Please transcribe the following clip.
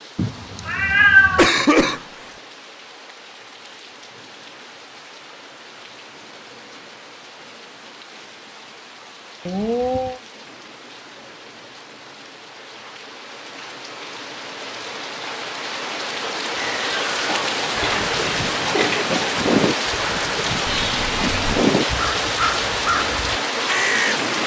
Oh,